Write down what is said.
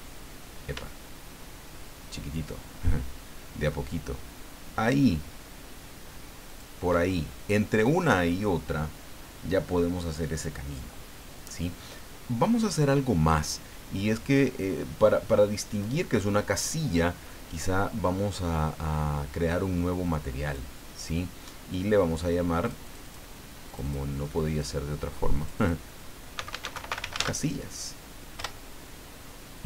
Epa, chiquitito, de a poquito. Ahí, por ahí, entre una y otra, ya podemos hacer ese camino, ¿sí? Vamos a hacer algo más, y es que para distinguir que es una casilla, quizá vamos a crear un nuevo material, ¿sí? Y le vamos a llamar, como no podía ser de otra forma, casillas.